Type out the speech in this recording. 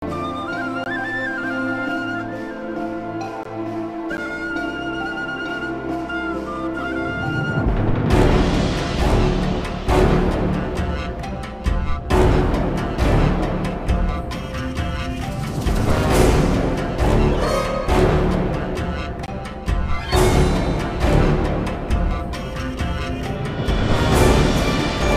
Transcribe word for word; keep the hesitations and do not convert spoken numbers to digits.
(no speech)